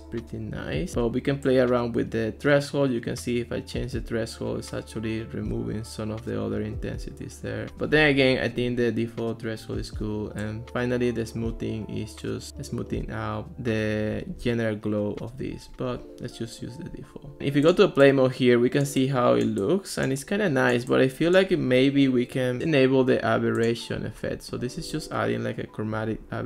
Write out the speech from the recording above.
pretty nice. So we can play around with the threshold. You can see if I change the threshold, it's actually removing some of the other intensities there. But then again, I think the default threshold is cool. And finally, the smoothing is just smoothing out the general glow of this, but let's just use the default. If you go to play mode here, we can see how it looks, and it's kind of nice, but I feel like maybe we can enable the aberration effect. So this is just adding like a chromatic aberration